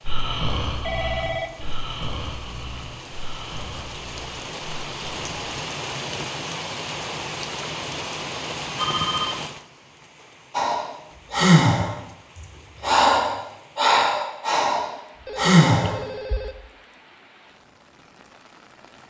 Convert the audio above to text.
(no speech)